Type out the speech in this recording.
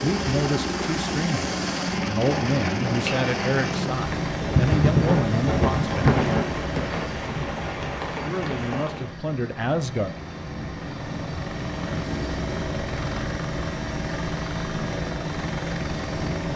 Ruth noticed two strangers, an old man who sat at Eric's side, and a young woman on the prospect. Surely you must have plundered Asgard.